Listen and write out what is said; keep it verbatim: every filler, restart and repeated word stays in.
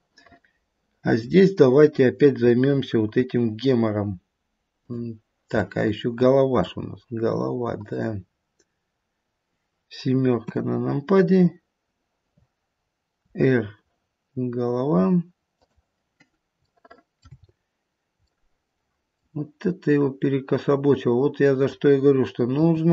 А здесь давайте опять займемся вот этим гемором. Так, а еще голова ж у нас. Голова, да. Семерка на нампаде. R. Голова. Вот это его перекособочило. Вот я за что и говорю, что нужно